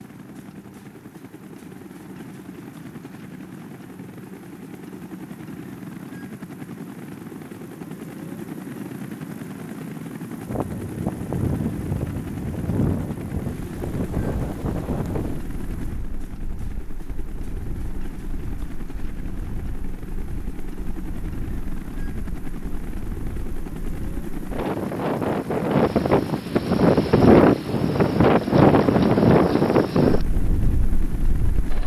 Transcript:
(no speech)